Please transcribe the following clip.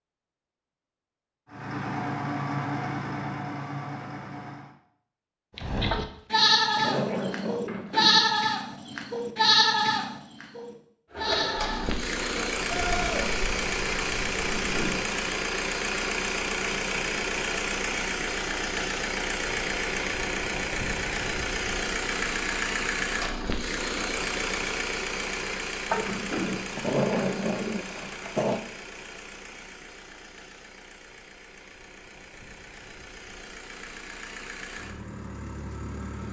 (no speech)